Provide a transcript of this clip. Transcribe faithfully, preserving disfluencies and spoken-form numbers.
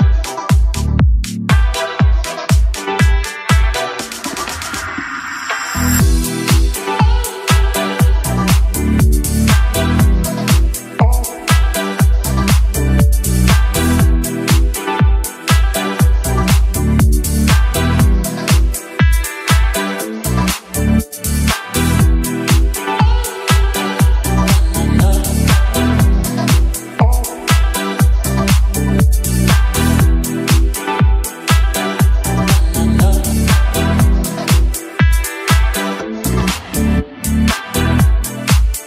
(no speech)